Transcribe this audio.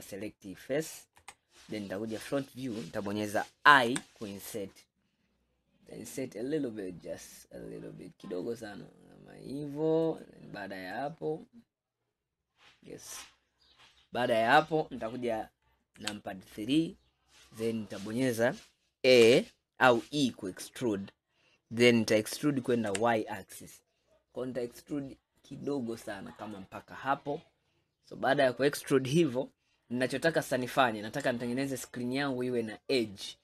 select face, then nitakuja front view, nitabonyeza I kuinsert. Insert a little bit, just a little bit, kidogo sana kama hivyo. Baada ya hapo, yes, baada ya hapo nitakuja numpad 3, then nitabonyeza A au E ku extrude, then nita extrude kwenda Y axis. Kwa nita extrude kidogo sana kama mpaka hapo. So baada ya ku extrude hivyo, ninachotaka sasa nifanye, nataka nitengeneze screen yangu iwe na edge.